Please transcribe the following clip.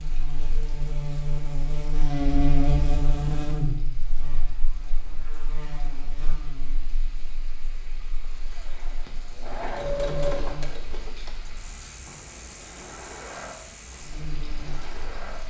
(no speech)